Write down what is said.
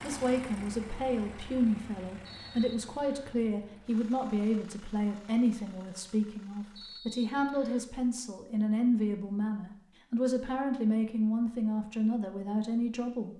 Miss Wakem was a pale, puny fellow, and it was quite clear he would not be able to play at anything worth speaking of. But he handled his pencil in an enviable manner, and was apparently making one thing after another without any trouble.